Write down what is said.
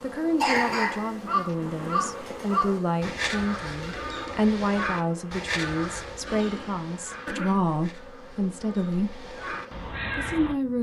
The curtains were not yet drawn before the windows, and the blue light came through, and the white boughs of the trees sprayed across, draw unsteadily. This is my room.